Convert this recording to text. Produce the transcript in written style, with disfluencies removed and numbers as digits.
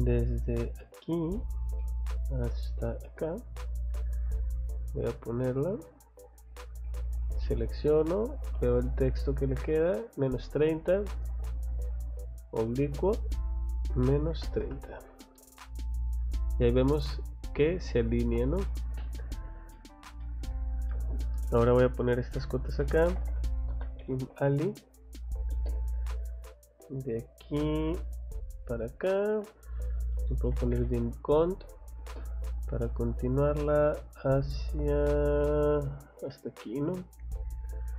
desde aquí hasta acá. Voy a ponerla, selecciono, veo el texto que le queda, menos 30, oblicuo, menos 30, y ahí vemos que se alinea, ¿no? Ahora voy a poner estas cotas acá, Ali, de aquí para acá, lo puedo poner dim cont para continuarla hasta aquí, ¿no?